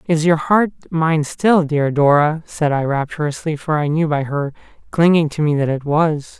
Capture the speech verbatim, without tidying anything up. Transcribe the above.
"Is your heart mine still, dear Dora?" said I rapturously, for I knew by her clinging to me that it was.